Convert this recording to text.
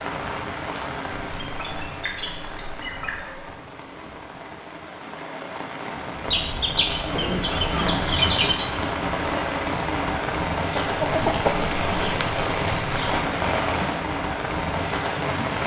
(no speech)